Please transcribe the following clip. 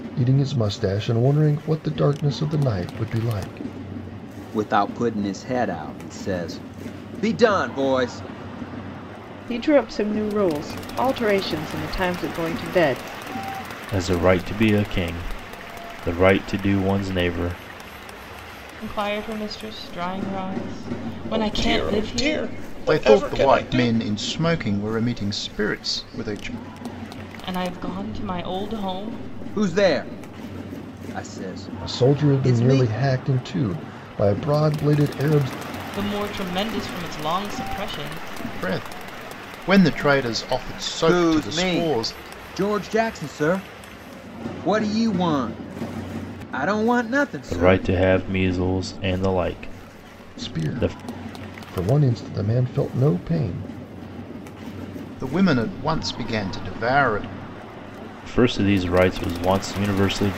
eating his mustache and wondering what the darkness of the night would be like. Without putting his head out, he says, "Be done, boys." He drew up some new rules, alterations in the times of going to bed. As the right to be a king, the right to do one's neighbor. Inquired her mistress, drying her eyes. When I can't live here. They thought the white men in smoking were emitting spirits with each other. And I have gone to my old home. Who's there? I says. A soldier had been nearly hacked in two by a broad-bladed Arab. The more tremendous from its long suppression. Breath. When the traders offered soap to the squaws. George Jackson, sir. What do you want? I don't want nothing, sir. The right to have measles and the like. Spear. For one instant, the man felt no pain. The women at once began to devour it. The first of these rights was once universally